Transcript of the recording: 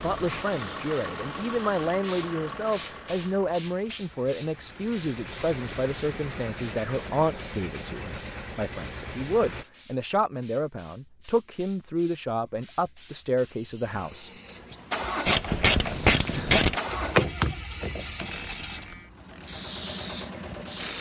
thoughtless friends jeer at it, and even my landlady herself has no admiration for it and excuses its presence by the circumstances that her aunt gave it to him. My friend said he would, and the shopman thereupon took him through the shop and up the staircase of the house.